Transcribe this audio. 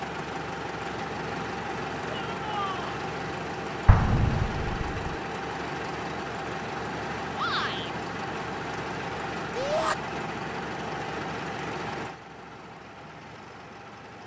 (no speech)